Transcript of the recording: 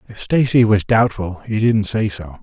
If Stacy was doubtful, he didn't say so.